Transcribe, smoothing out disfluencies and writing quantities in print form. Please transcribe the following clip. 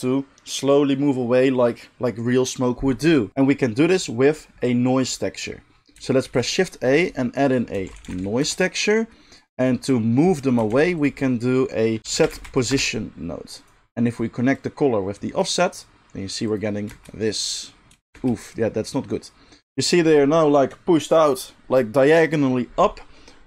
to slowly move away like real smoke would do. And we can do this with a noise texture. So let's press Shift A and add in a noise texture. And to move them away, we can do a set position node. And if we connect the color with the offset, then you see we're getting this. Oof, yeah, that's not good. You see they are now like pushed out, like diagonally up.